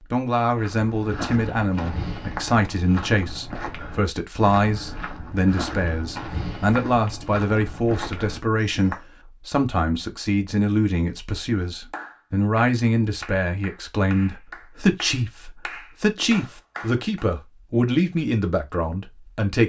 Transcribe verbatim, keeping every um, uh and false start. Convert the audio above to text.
Danglars resembled a timid animal excited in the chase. First it flies, then despairs, and at last, by the very force of desperation, sometimes succeeds in eluding its pursuers. Then, rising in despair, he exclaimed, "The chief! The chief!" The keeper would leave me in the background and take